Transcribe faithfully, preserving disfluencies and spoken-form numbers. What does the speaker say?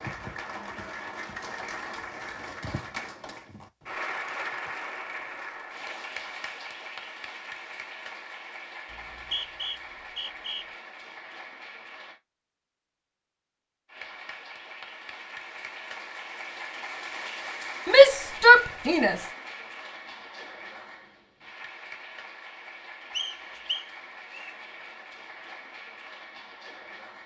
Mister Penis.